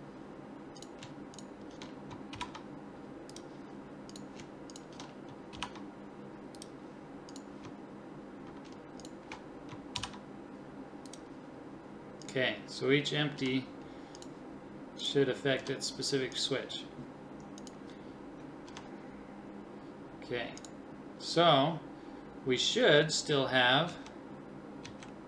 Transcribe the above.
Okay, so each empty should affect its specific switch. Okay, so we should still have